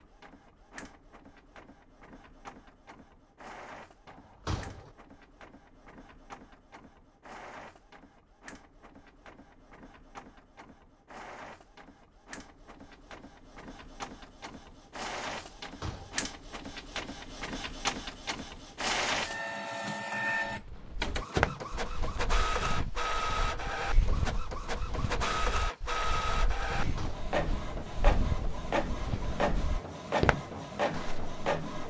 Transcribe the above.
(no speech)